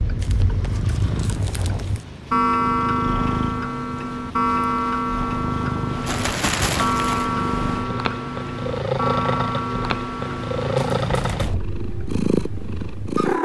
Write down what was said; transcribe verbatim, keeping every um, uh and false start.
(no speech)